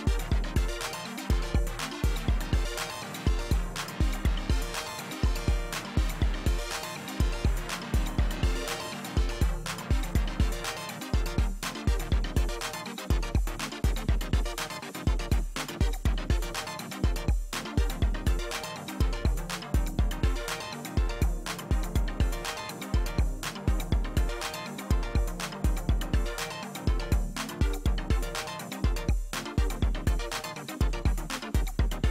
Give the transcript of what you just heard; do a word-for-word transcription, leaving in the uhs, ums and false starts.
(no speech)